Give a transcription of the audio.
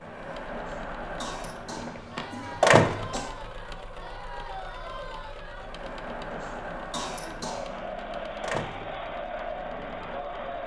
(no speech)